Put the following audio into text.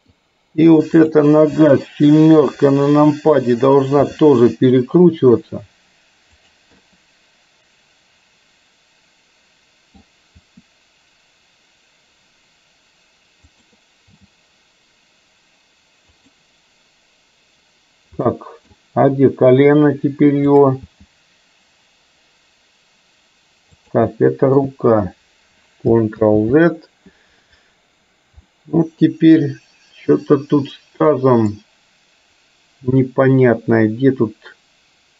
И вот эта нога семерка на нампаде должна тоже перекручиваться. Так, а где колено теперь его? Так, это рука. Ctrl-Z. Вот теперь что-то тут с тазом непонятное. Где тут